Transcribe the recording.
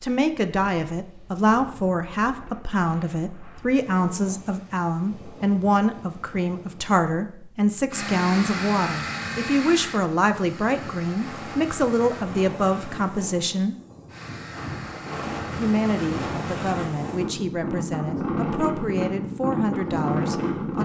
To make a dye of it, allow for ½ pound of it 3 ounces of alum and 1 of cream of tartar and 6 gallons of water. If you wish for a lively bright green, mix a little of the above composition. Humanity of the government which he represented appropriated $400 on